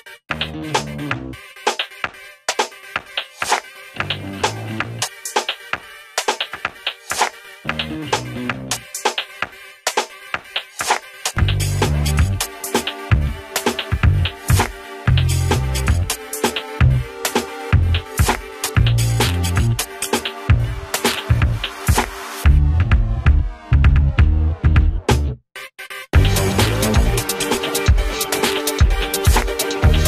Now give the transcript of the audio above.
(no speech)